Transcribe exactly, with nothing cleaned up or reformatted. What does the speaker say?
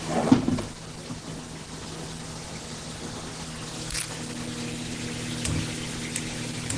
(no speech)